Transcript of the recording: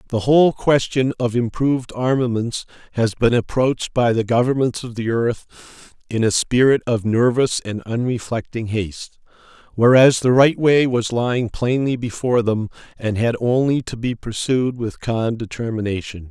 The whole question of improved armaments has been approached by the governments of the earth in a spirit of nervous and unreflecting haste, whereas the right way was lying plainly before them and had only to be pursued with calm determination.